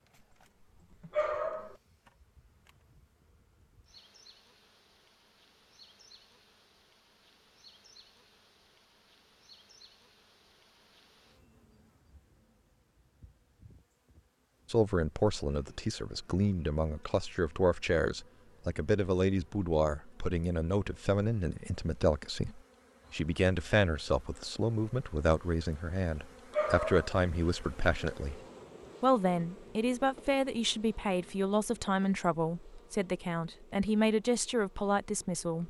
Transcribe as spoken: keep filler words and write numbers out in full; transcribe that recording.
Silver and porcelain of the tea service gleamed among a cluster of dwarf chairs, like a bit of a lady's boudoir, putting in a note of feminine and intimate delicacy. She began to fan herself with a slow movement without raising her hand. After a time he whispered passionately, "Well then, it is but fair that you should be paid for your loss of time and trouble," said the Count, and he made a gesture of polite dismissal.